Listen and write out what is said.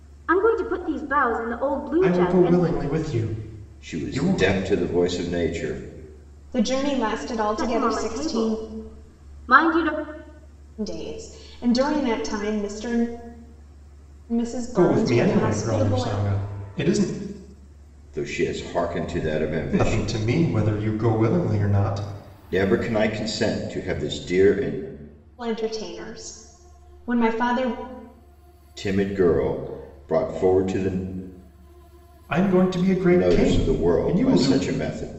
I'm going to put these boughs in the old blue jug. I will go willingly with you. She was deaf to the voice of nature. The journey lasted altogether 16 days, and during that time, Mr. and Mrs. Barnes were hospitable. It isn't. Though she has hearkened to that of ambition. Nothing to me whether you go willingly or not. Never can I consent to have this dear and entertainers. When my father, timid girl, brought forward to the I'm going to be a great king of the world by such a method.